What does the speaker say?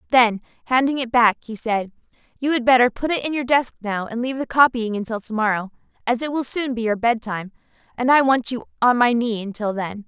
Then, handing it back, he said, "You had better put it in your desk now and leave the copying until tomorrow, as it will soon be your bedtime, and I want you on my knee until then.